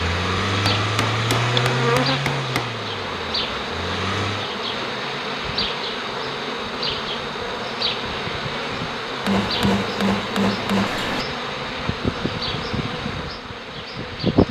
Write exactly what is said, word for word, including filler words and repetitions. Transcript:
(no speech)